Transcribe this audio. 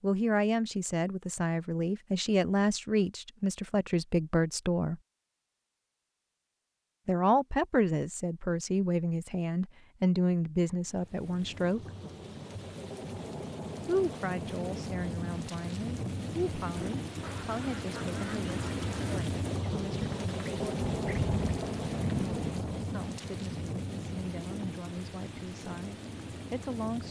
"Well, here I am," she said with a sigh of relief, as she at last reached Mr. Fletcher's Big Bird store. "They're all Pepperses," said Percy, waving his hand and doing the business up at one stroke. "Ooh!" cried Joel, staring around blindly. "Ooh, Polly!" Polly had just taken her list of Mr. "Oh," said Mr. Lincoln, sitting down and drawing his wife to his side. "It's a long